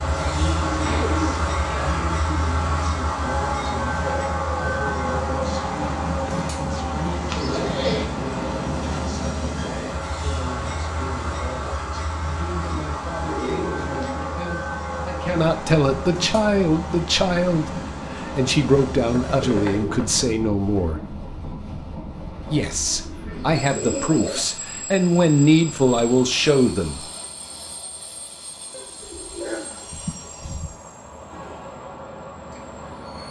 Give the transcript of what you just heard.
Cannot tell it, the child, the child. And she broke down utterly and could say no more. Yes, I have the proofs, and when needful I will show them.